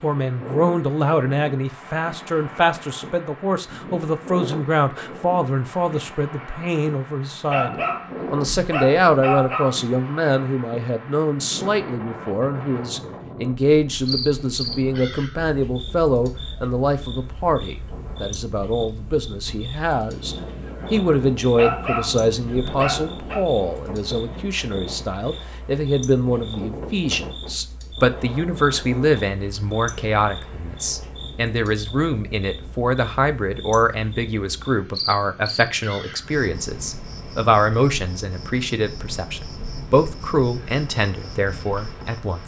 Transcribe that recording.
poor man groaned aloud in agony. Faster and faster sped the horse over the frozen ground. Farther and farther spread the pain over his side. On the second day out, I ran across a young man whom I had known slightly before, and who was engaged in the business of being a companionable fellow and the life of the party. That is about all the business he has. He would have enjoyed criticizing the Apostle Paul in his elocutionary style if he had been one of the Ephesians. But the universe we live in is more chaotic than this, and there is room in it for the hybrid or ambiguous group of our affectional experiences, of our emotions and appreciative perception, both cruel and tender, therefore, at once.